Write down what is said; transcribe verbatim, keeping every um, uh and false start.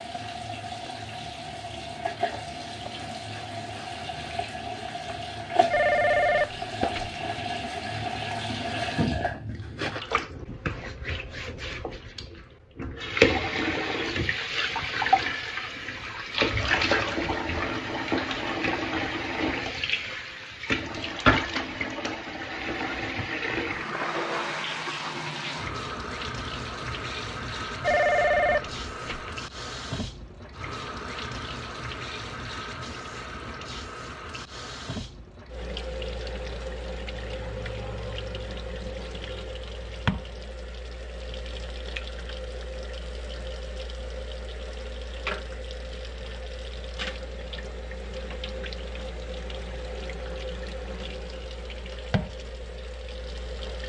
(no speech)